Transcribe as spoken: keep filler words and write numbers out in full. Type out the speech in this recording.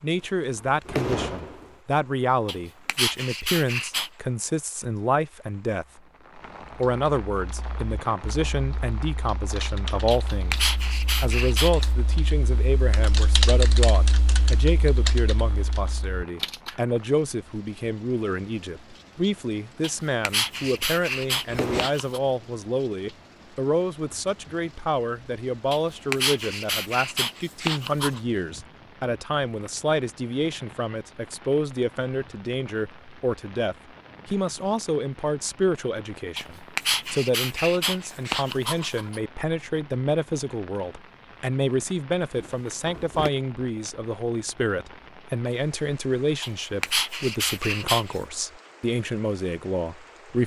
Nature is that condition, that reality, which in appearance consists in life and death, or in other words, in the composition and decomposition of all things. As a result, the teachings of Abraham were spread abroad. A Jacob appeared among his posterity, and a Joseph who became ruler in Egypt. Briefly, this man, who apparently, and in the eyes of all, was lowly, arose with such great power that he abolished a religion that had lasted fifteen hundred years, at a time when the slightest deviation from it exposed the offender to danger or to death. He must also impart spiritual education, so that intelligence and comprehension may penetrate the metaphysical world, and may receive benefit from the sanctifying breeze of the Holy Spirit, and may enter into relationship with the Supreme Concourse. The Ancient Mosaic Law.